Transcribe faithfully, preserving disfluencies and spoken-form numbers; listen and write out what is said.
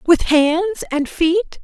with hands and feet?